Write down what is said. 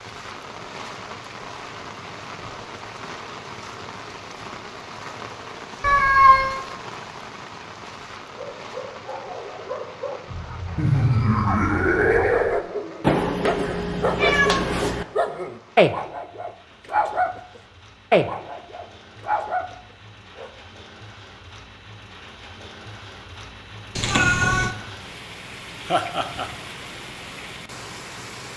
Hey.